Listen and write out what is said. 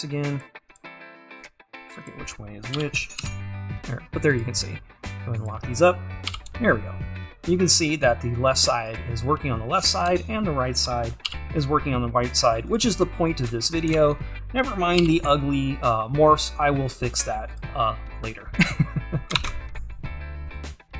again. Forget which way is which. There, but there you can see. Go ahead and lock these up. There we go. You can see that the left side is working on the left side and the right side is working on the right side, which is the point of this video. Never mind the ugly morphs, I will fix that later.